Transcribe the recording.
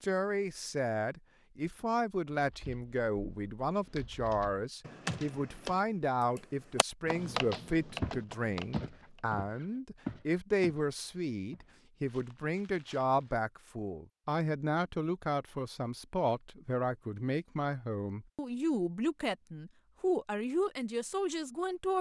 Terry said if I would let him go with one of the jars, he would find out if the springs were fit to drink, and if they were sweet, he would bring the jar back full. I had now to look out for some spot where I could make my home. You, Blue Captain, who are you and your soldiers going to